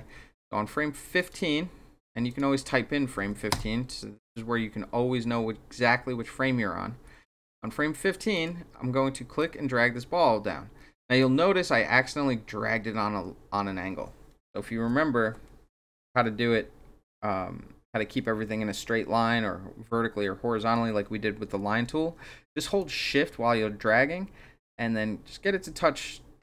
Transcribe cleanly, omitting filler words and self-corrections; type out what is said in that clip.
So on frame 15, and you can always type in frame 15, so this is where you can always know exactly which frame you're on. On frame 15, I'm going to click and drag this ball down. Now you'll notice I accidentally dragged it on an angle. So if you remember how to do it, how to keep everything in a straight line or vertically or horizontally like we did with the line tool, just hold shift while you're dragging and then just get it to touch